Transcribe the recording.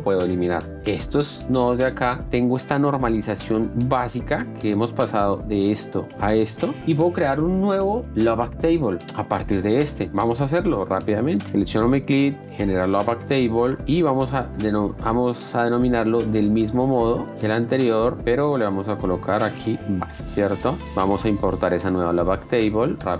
puedo eliminar estos nodos de acá. Tengo esta normalización básica que hemos pasado de esto a esto y puedo crear un nuevo loopback table a partir de este. Vamos a hacerlo rápidamente. Selecciono mi clip, generar loopback table y vamos a denominarlo del mismo modo que el anterior, pero le vamos a colocar aquí base, ¿cierto? Vamos a importar esa nueva loopback table